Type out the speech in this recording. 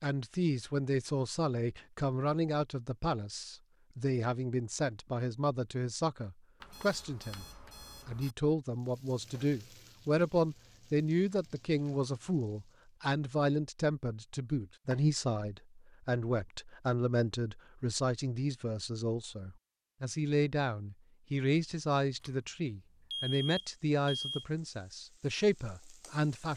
And these, when they saw Saleh come running out of the palace, they having been sent by his mother to his succour, questioned him, and he told them what was to do, whereupon they knew that the king was a fool, and violent-tempered to boot. Then he sighed, and wept, and lamented, reciting these verses also. As he lay down, he raised his eyes to the tree, and they met the eyes of the princess, the shaper and fashioner.